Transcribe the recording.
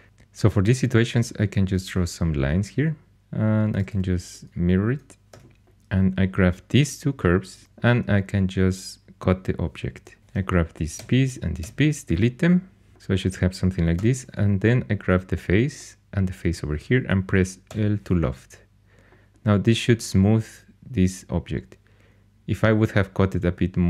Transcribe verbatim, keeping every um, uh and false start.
So for these situations, I can just draw some lines here and I can just mirror it. And I grab these two curves and I can just cut the object. I grab this piece and this piece, delete them. So I should have something like this. And then I grab the face and the face over here and press L to loft. Now this should smooth this object. If I would have cut it a bit